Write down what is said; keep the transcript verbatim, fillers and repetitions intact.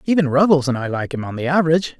Even Ruggles and I like him on the average.